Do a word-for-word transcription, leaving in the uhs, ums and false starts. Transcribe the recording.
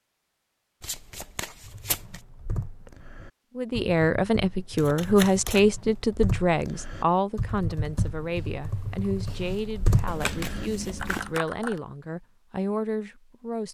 With the air of an epicure who has tasted to the dregs all the condiments of Arabia, and whose jaded palate refuses to thrill any longer, I ordered roast